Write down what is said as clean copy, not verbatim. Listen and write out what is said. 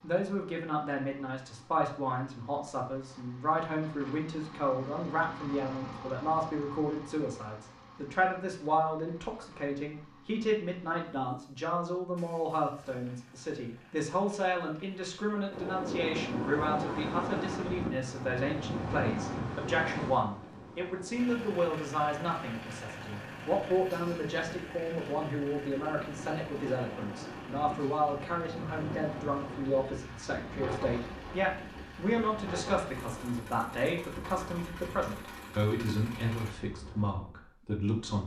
Those who have given up their midnights to spiced wines and hot suppers and ride home through winter's cold, unwrapped from the elements, will at last be recorded suicides. The tread of this wild, intoxicating, heated midnight dance jars all the moral hearthstones of the city. This wholesale and indiscriminate denunciation grew out of the utter dissolute-ness of those ancient plays. Objection 1. It would seem that the will desires nothing of necessity. What brought down the majestic form of one who awed the American Senate with his eloquence, and after a while carried him home dead drunk from the office of the Secretary of State? Yet, we are not to discuss the customs of that day, but the customs of the present. Oh, it is an ever-fixed mark that looks on